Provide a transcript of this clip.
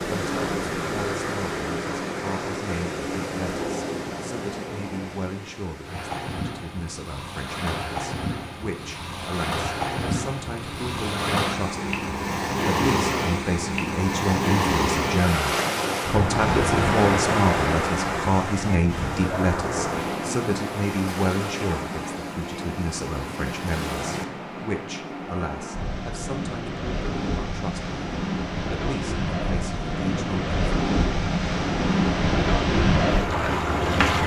so that it may be well insured against the fugitiveness of our French methods, which, alas, have sometimes proved a little trusty, at least in the face of the age-long influence of Germany. On tablets of Horace marble let us carve his name in deep letters, so that it may be well insured against the fugitiveness of our French memories, which, alas, have sometimes proved a little untrustworthy, at least in the face of the age-long influence.